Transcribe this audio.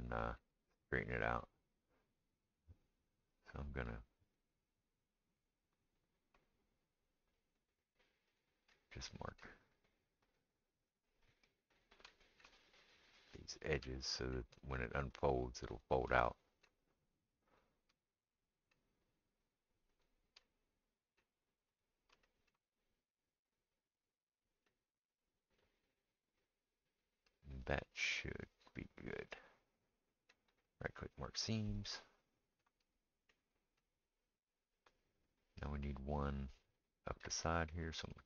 and straighten it out. So I'm gonna just mark these edges so that when it unfolds, it'll fold out. That should be good. Right click, mark seams. Now we need one up the side here, so I'm going